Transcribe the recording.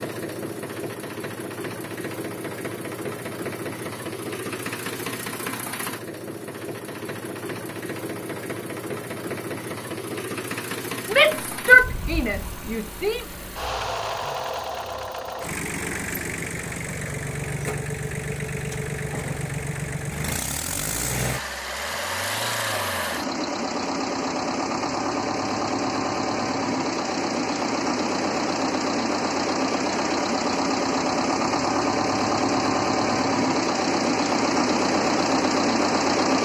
Mr. Penis, you thief!